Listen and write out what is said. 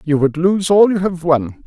You would lose all you have won.